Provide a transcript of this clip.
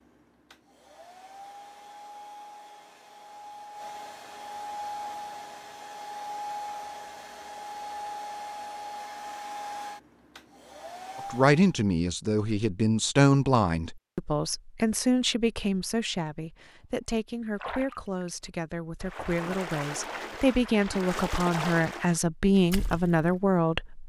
Right into me as though he had been stone blind. And soon she became so shabby that, taking her queer clothes together with her queer little ways, they began to look upon her as a being of another world,